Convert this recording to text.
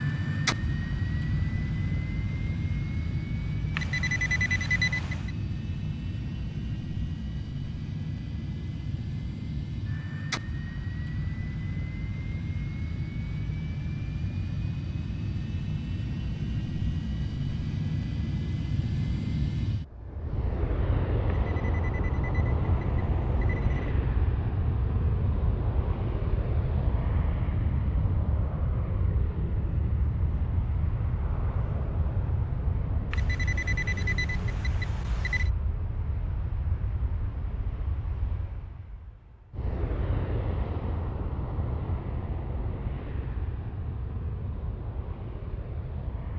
(no speech)